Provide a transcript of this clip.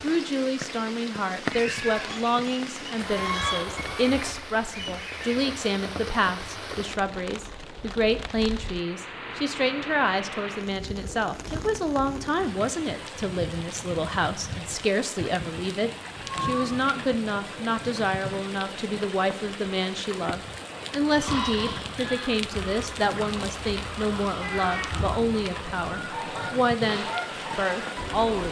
Through Julie's stormy heart there swept longings and bitternesses, inexpressible. Julie examined the paths, the shrubberies, the great plane trees. She straightened her eyes towards the mansion itself. It was a long time, wasn't it, to live in this little house and scarcely ever leave it? She was not good enough, not desirable enough to be the wife of the man she loved. Unless, indeed, if it came to this, that one must think no more of love, but only of power. Why then, birth, always